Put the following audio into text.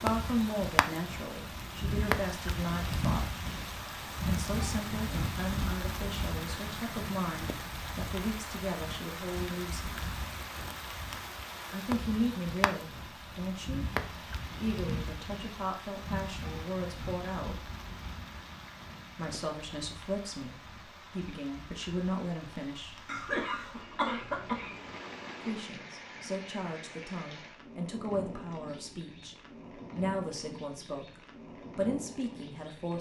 Far from morbid naturally, she did her best with large thought, and so simple and unartificial was her type of mind that for weeks together she would hold Lucy. "I think you need me, really, don't you?" Eagerly, with a touch of heartfelt passion, the words poured out. "My selfishness afflicts me," he began, but she would not let him finish. Patience so charged the tongue and took away the power of speech. Now the sick one spoke, but in speaking had a force